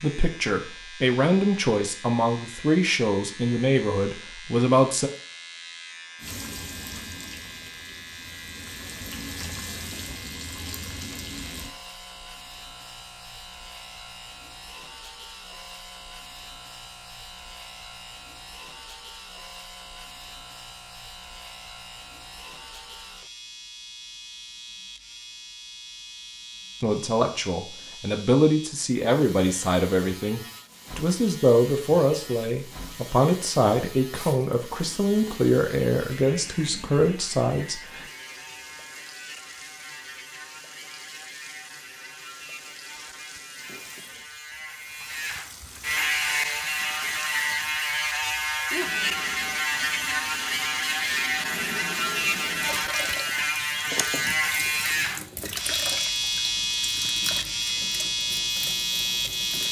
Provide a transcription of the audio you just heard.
The picture, a random choice among the 3 shows in the neighborhood, was about intellectual, an ability to see everybody's side of everything. It was as though before us lay, upon its side, a cone of crystalline clear air against whose curved sides